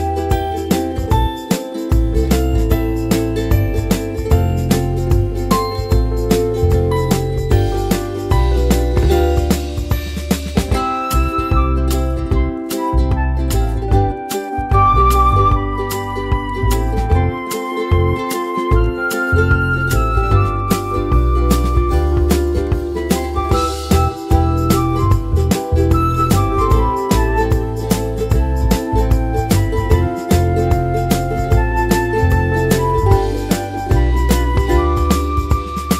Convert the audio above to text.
(no speech)